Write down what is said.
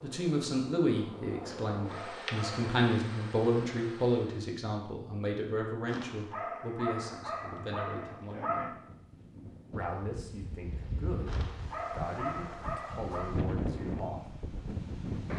"The tomb of St. Louis," he exclaimed, and his companions voluntarily followed his example and made a reverential obeisance to the venerated monument. "Roundness you think good. Gaudy, hollow lords you off.